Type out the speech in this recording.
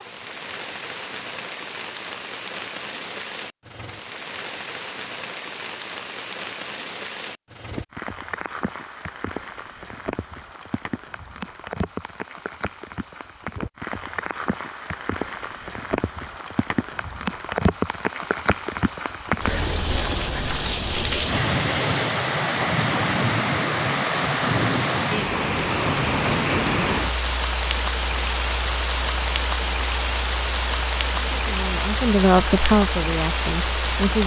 Often develops a powerful reaction, including